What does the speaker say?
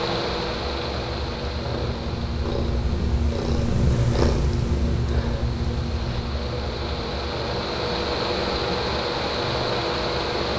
(no speech)